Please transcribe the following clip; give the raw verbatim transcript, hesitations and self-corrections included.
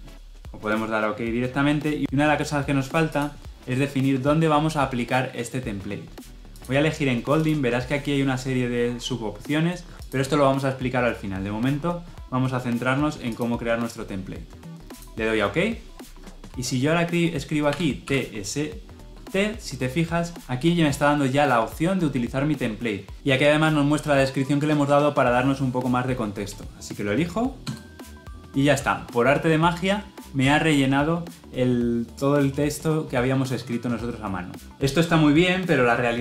o podemos dar a OK directamente. Y una de las cosas que nos falta es definir dónde vamos a aplicar este template. Voy a elegir en Kolding, verás que aquí hay una serie de subopciones, pero esto lo vamos a explicar al final. De momento vamos a centrarnos en cómo crear nuestro template. Le doy a OK, y si yo ahora escribo aquí T S T, si te fijas, aquí me está dando ya la opción de utilizar mi template. Y aquí además nos muestra la descripción que le hemos dado para darnos un poco más de contexto. Así que lo elijo y ya está. Por arte de magia me ha rellenado el, todo el texto que habíamos escrito nosotros a mano. Esto está muy bien, pero la realidad